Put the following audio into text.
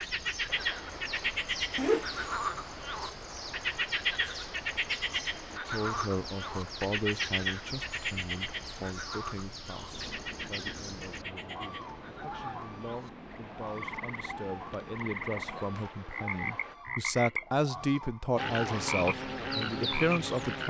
told her of her father's having just returned from quitting class by the end of another week, but she had long indulged undisturbed by any address from her companion, who sat as deep in thought as herself, when the appearance of the